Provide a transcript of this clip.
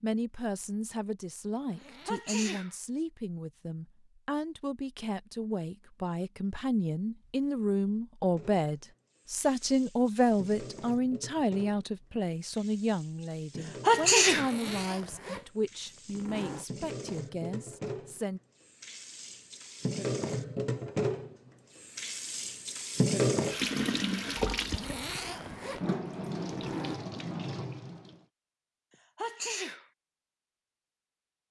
Many persons have a dislike to anyone sleeping with them and will be kept awake by a companion in the room or bed. Satin or velvet are entirely out of place on a young lady. When the time arrives at which you may expect your guest, send